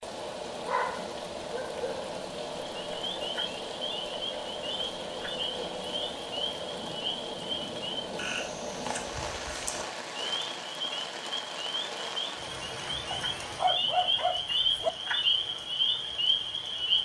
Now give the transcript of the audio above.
(no speech)